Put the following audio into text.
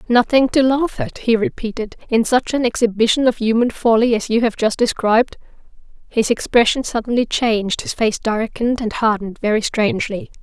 "Nothing to laugh at," he repeated, "in such an exhibition of human folly as you have just described?" His expression suddenly changed, his face darkened and hardened very strangely.